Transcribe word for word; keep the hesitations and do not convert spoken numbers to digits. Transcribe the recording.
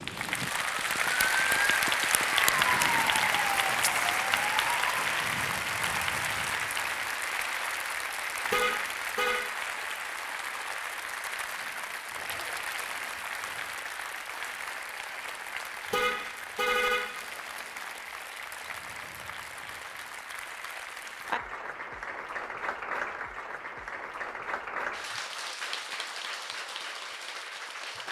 (no speech)